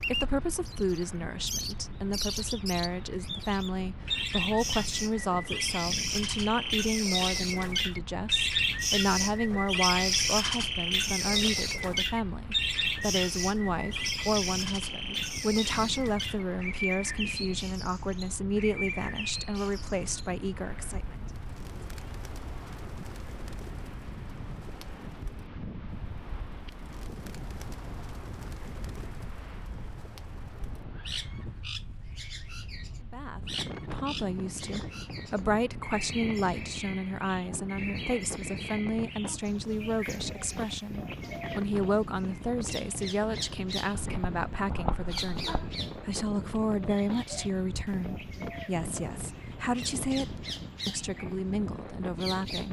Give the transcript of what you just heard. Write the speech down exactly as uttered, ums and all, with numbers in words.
If the purpose of food is nourishment, and the purpose of marriage is the family, the whole question resolves itself into not eating more than one can digest, and not having more wives or husbands than are needed for the family. That is, one wife or one husband. When Natasha left the room, Pierre's confusion and awkwardness immediately vanished and were replaced by eager excitement. Papa used to. A bright, questioning light shone in her eyes, and on her face was a friendly and strangely roguish expression. When he awoke on the Thursday, Sazyelitch came to ask him about packing for the journey. I shall look forward very much to your return. Yes, yes. How did she say it? Inextricably mingled and overlapping.